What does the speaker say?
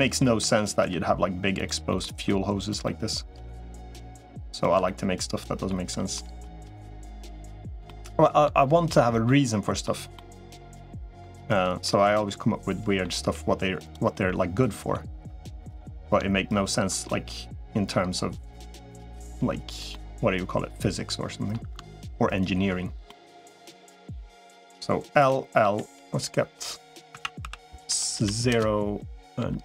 makes no sense that you'd have like big exposed fuel hoses like this. So I like to make stuff that doesn't make sense. Well, I want to have a reason for stuff. So I always come up with weird stuff, what they're like good for. But it makes no sense, like in terms of like, what do you call it, physics or something, or engineering. So LL, let's get 0 and